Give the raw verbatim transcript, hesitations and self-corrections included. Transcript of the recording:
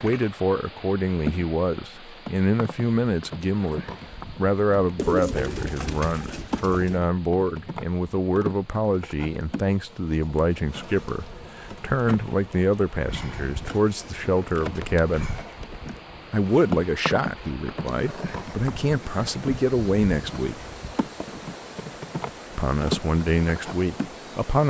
waited for accordingly he was, and in a few minutes Gimli, rather out of breath after his run, hurried on board, and with a word of apology and thanks to the obliging skipper, turned, like the other passengers, towards the shelter of the cabin. "I would, like a shot," he replied, "but I can't possibly get away next week." Upon us one day next week. Upon